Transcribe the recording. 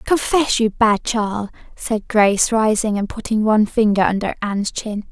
"Confess, you bad child," said Grace, rising and putting one finger under Anne's chin.